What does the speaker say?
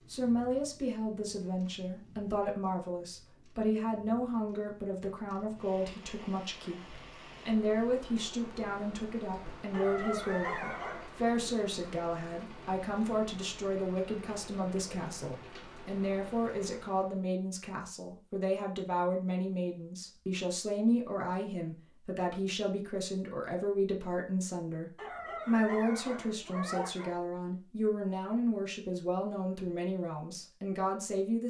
Sir Melias beheld this adventure, and thought it marvellous, but he had no hunger, but of the crown of gold he took much keep. And therewith he stooped down and took it up, and rode his way with it. Fair sir, said Galahad, I come for to destroy the wicked custom of this castle, and therefore is it called the Maidens' Castle, for they have devoured many maidens. He shall slay me, or I him, but that he shall be christened, or ever we depart in sunder. My lord Sir Tristram, said Sir Galeron, your renown and worship is well known through many realms, and God save you the